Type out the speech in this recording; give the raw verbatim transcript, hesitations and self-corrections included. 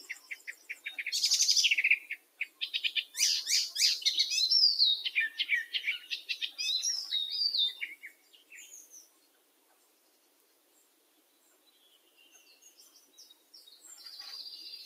(no speech)